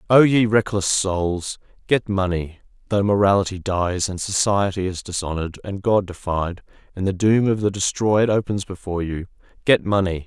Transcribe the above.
O ye reckless souls, get money, though morality dies and society is dishonoured and God defied, and the doom of the destroyed opens before you. Get money,